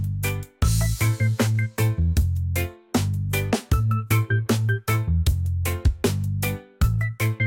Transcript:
(no speech)